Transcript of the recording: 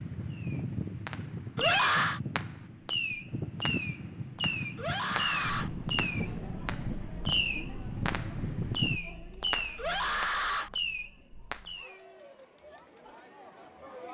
(no speech)